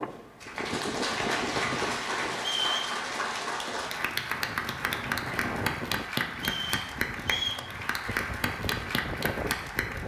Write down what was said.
(no speech)